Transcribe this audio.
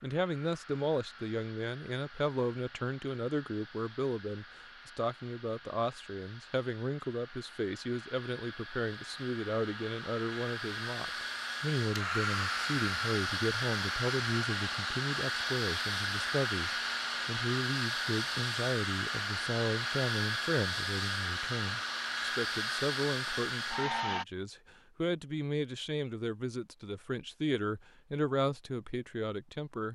And having thus demolished the young man, Anna Pavlovna turned to another group where Bilibin was talking about the Austrians. Having wrinkled up his face, he was evidently preparing to smooth it out again and utter one of his mocks. Minnie would have been in an exceeding hurry to get home to tell the news of the continued explorations and discoveries, and to relieve his anxiety of the sorrowing family and friends awaiting their return. Expected several important personages who had to be made ashamed of their visits to the French theater and aroused to a patriotic temper,